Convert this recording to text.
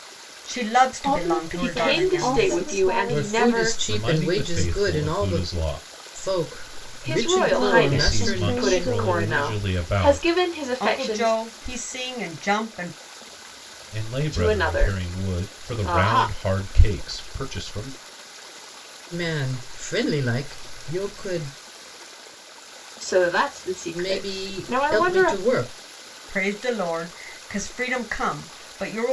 She loves to belong to her darling. He came to stay with you, and he never... Food is cheap and wages good, and all the folk... His Royal Highness, put in Coronel, has given his affection... Uncle Joe, he sing and jump and... And lay brother carrying wood for the round, hard cakes purchased from... Man, friendly like, you could... So that's the secret. Maybe help me to work. Praise the Lord, 'cause freedom come, but you're